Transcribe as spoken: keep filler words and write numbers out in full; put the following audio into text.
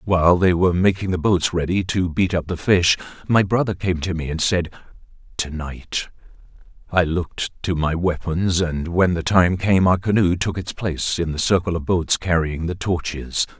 While they were making the boats ready to beat up the fish, my brother came to me and said, "Tonight." I looked to my weapons, and when the time came, our canoe took its place in the circle of boats carrying the torches.